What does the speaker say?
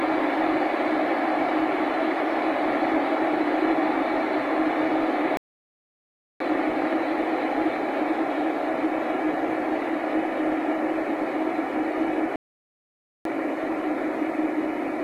(no speech)